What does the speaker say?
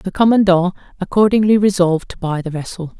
The Commandant accordingly resolved to buy the vessel.